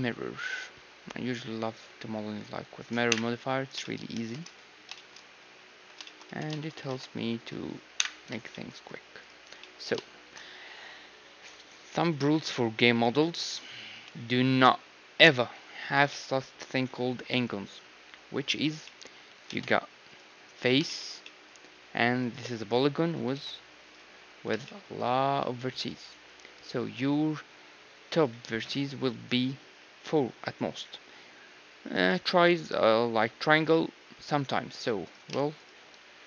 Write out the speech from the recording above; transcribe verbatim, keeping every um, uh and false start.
mirror. I usually love to model it like with mirror modifier. It's really easy, and it helps me to make things quick. So, thumb rules for game models: do not ever have such thing called angles, which is you got face, and this is a polygon with with a lot of vertices. So your top vertices will be four at most. Uh, tries uh, like triangle sometimes. So well,